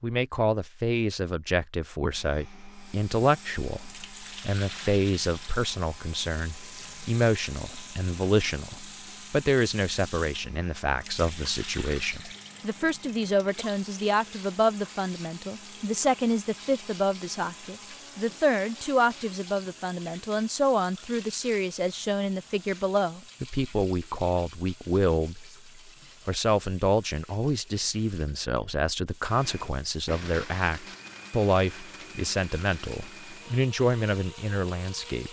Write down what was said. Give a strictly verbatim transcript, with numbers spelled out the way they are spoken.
We may call the phase of objective foresight intellectual, and the phase of personal concern emotional and volitional. But there is no separation in the facts of the situation. The first of these overtones is the octave above the fundamental. The second is the fifth above this octave. The third, two octaves above the fundamental, and so on through the series as shown in the figure below. The people we called weak-willed or self-indulgent always deceive themselves as to the consequences of their act. Full life is sentimental, an enjoyment of an inner landscape,